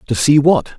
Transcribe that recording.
To see what?